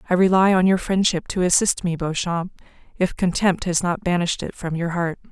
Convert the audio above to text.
I rely on your friendship to assist me, Beauchamp, if contempt has not banished it from your heart.